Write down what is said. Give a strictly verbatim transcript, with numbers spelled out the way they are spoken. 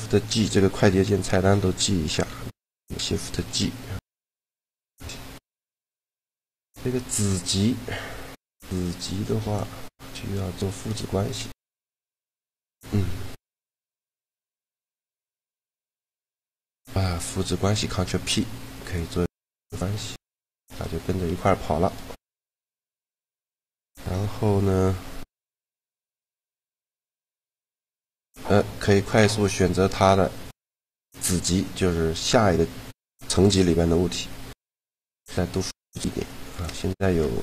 Shift G 这个快捷键菜单都记一下 ，Shift G。这个子集，子集的话就要做父子关系。嗯。啊，父子关系 Ctrl P 可以做关系，它就跟着一块跑了。然后呢，呃，可以快速选择它的子集，就是下一个层级里边的物体，再多一点啊。现在有